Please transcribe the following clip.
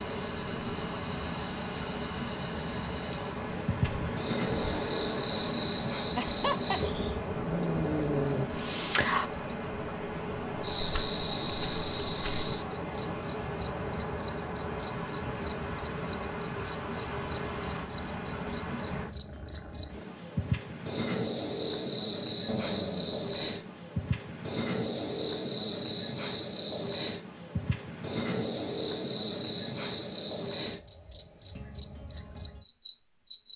(no speech)